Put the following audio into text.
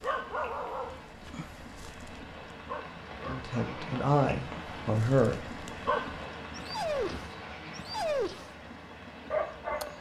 Had eye on her.